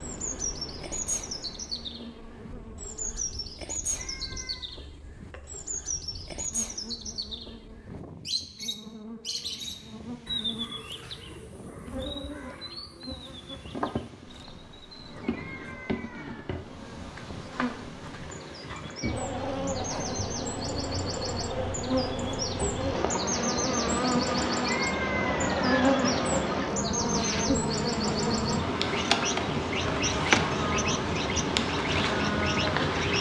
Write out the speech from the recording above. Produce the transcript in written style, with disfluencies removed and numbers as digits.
Evet. Evet. Evet.